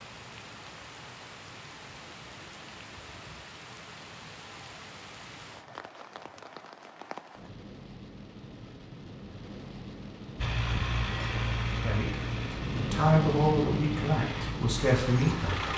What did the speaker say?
Right? The tide of all that we collect will scarcely meet them.